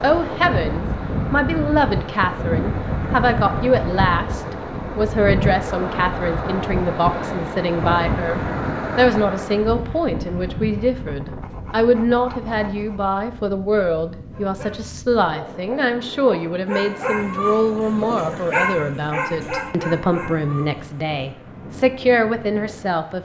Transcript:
Oh heavens, my beloved Catherine, have I got you at last? Was her address on Catherine's entering the box and sitting by her. There was not a single point in which we differed. I would not have had you by for the world. You are such a sly thing, I am sure you would have made some droll remark or other about it. Into the pump room the next day, secure within herself of